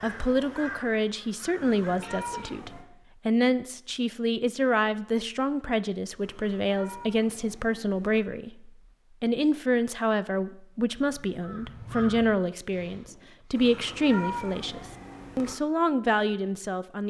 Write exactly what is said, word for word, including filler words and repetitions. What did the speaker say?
Of political courage he certainly was destitute, and thence chiefly is derived the strong prejudice which prevails against his personal bravery. An inference, however, which must be owned, from general experience, to be extremely fallacious. Having so long valued himself on the